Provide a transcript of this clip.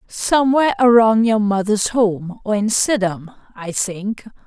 Somewhere around your mother's home, or in Sidham, I think.